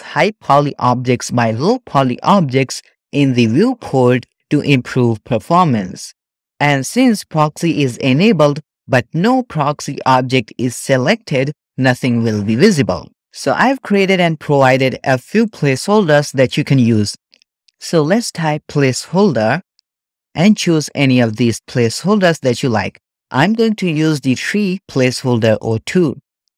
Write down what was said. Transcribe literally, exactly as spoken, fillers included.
high poly objects by low poly objects in the viewport to improve performance. And since proxy is enabled but no proxy object is selected, nothing will be visible. So I've created and provided a few placeholders that you can use. So let's type placeholder and choose any of these placeholders that you like. I'm going to use the tree placeholder zero two.